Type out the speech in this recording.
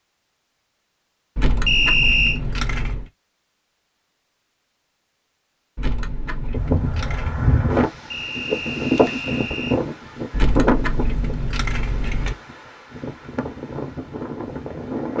(no speech)